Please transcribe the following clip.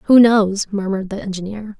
"Who knows?" murmured the engineer.